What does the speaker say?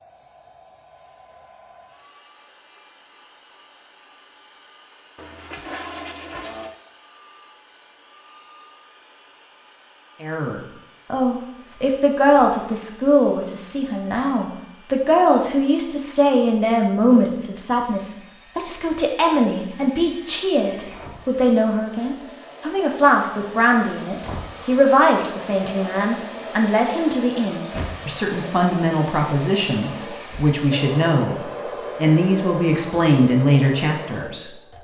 Error. Oh, if the girls at the school were to see her now. The girls who used to say in their moments of sadness, "Let us go to Emily and be cheered." Would they know her again? Having a flask with brandy in it, he revived the fainting man and led him to the inn. There are certain fundamental propositions which we should know, and these will be explained in later chapters.